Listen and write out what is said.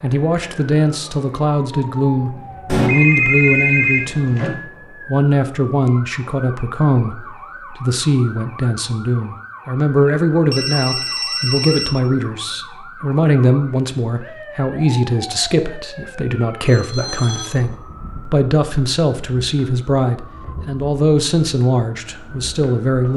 And he watched the dance till the clouds did gloom, and the wind blew an angry tune. One after one she caught up her comb, to the sea went dancing doom. I remember every word of it now, and will give it to my readers, reminding them, once more, how easy it is to skip it if they do not care for that kind of thing. By Duff himself to receive his bride, and although since enlarged, was still a very